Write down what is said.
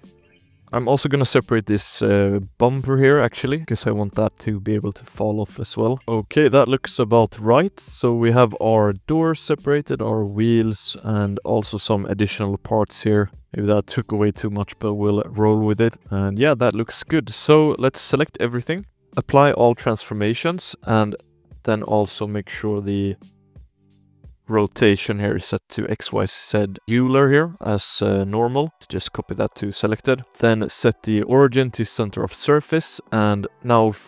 I'm also gonna separate this bumper here, actually, because I want that to be able to fall off as well. Okay, that looks about right. So we have our doors separated, our wheels, and also some additional parts here. Maybe that took away too much, but we'll roll with it. And yeah, that looks good. So let's select everything, apply all transformations, and then also make sure the rotation here is set to XYZ Euler here as normal. Just copy that to selected. Then set the origin to center of surface. And now